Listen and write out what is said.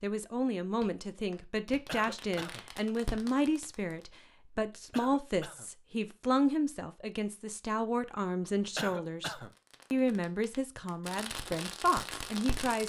There was only a moment to think, but Dick dashed in, and with a mighty spirit, but small fists, he flung himself against the stalwart arms and shoulders. He remembers his comrade, friend Fox, and he cries,